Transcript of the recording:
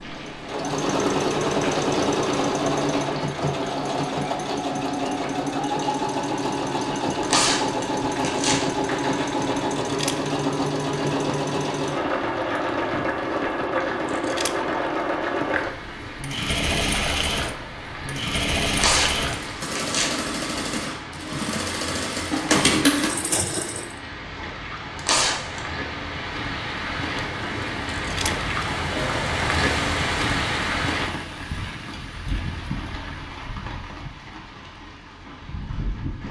(no speech)